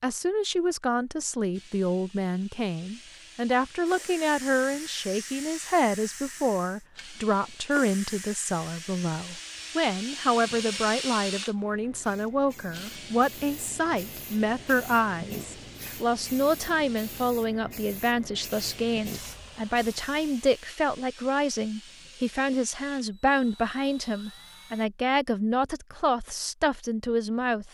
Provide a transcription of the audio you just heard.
As soon as she was gone to sleep, the old man came, and after looking at her and shaking his head as before, dropped her into the cellar below. When, however, the bright light of the morning sun awoke her, what a sight met her eyes! Lost no time in following up the advantage thus gained, and by the time Dick felt like rising, he found his hands bound behind him, and a gag of knotted cloth stuffed into his mouth.